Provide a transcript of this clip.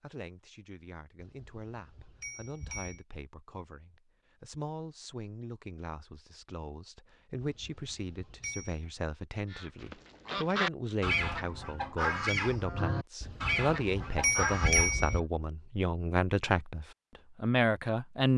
At length she drew the article into her lap and untied the paper covering. A small swing looking-glass was disclosed, in which she proceeded to survey herself attentively. The wagon was laden with household goods and window plants, and on the apex of the whole sat a woman, young and attractive. America and